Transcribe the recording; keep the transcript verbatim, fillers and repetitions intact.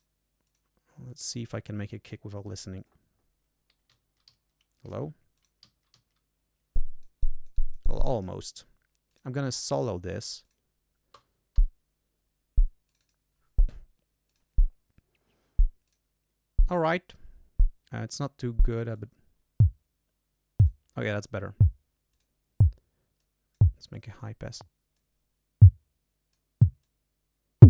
Let's see if I can make a kick without listening. Hello? Well, almost. I'm gonna solo this. Alright. Uh, it's not too good, uh, but... Oh yeah, that's better. Let's make a high pass.